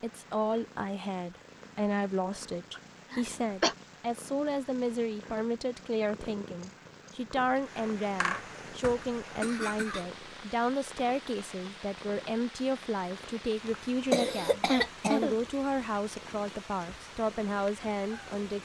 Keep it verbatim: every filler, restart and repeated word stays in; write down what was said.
It's all I had, and I've lost it, he said, as soon as the misery permitted clear thinking. She turned and ran, choking and blinded, down the staircases that were empty of life to take refuge in a cab and go to her house across the park, Torpenhow's hand on Dick's